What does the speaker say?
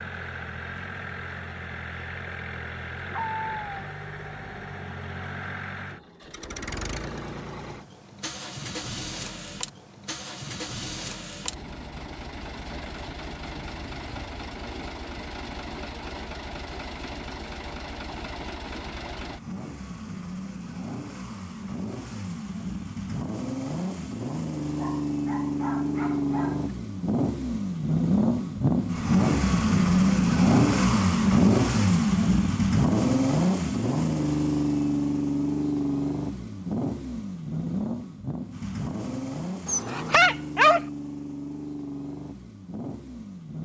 (no speech)